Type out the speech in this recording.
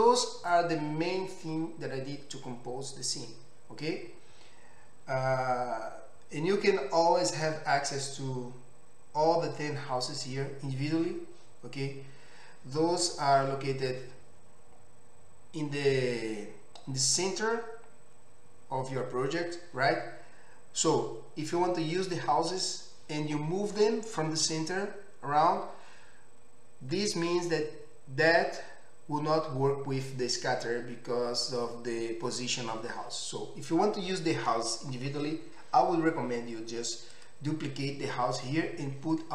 Those are the main things that I did to compose the scene, okay? And you can always have access to all the 10 houses here individually, okay? Those are located in the center of your project, right? So if you want to use the houses and you move them from the center around, this means that will not work with the scatter because of the position of the house. So if you want to use the house individually, I would recommend you just duplicate the house here and put